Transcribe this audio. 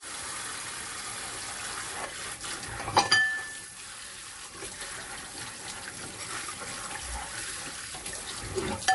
(no speech)